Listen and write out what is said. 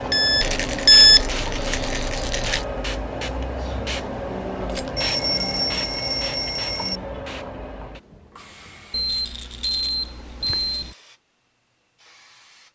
(no speech)